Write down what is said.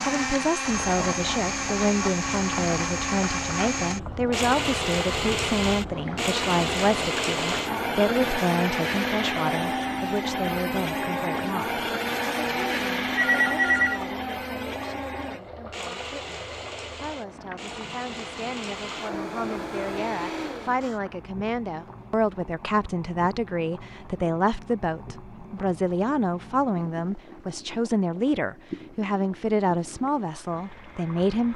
Having possessed themselves of a ship, the wind being contrary to return to Jamaica, they resolved to steer to Cape St. Anthony, which lies west of Cuba, dead with fare and taking fresh water, of which there were then a great lot. Carlos tells us he found him standing up before Mohammed Ferriera, fighting like a commando, whirled with their captain to that degree that they left the boat. Brasiliano, following them, was chosen their leader, who having fitted out a small vessel, they made him